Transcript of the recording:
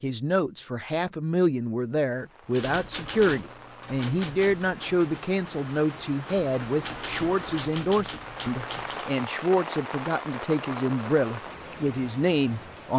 His notes for $500,000 were there without security, and he dared not show the canceled notes he had with Schwartz's endorsement, and Schwartz had forgotten to take his umbrella with his name on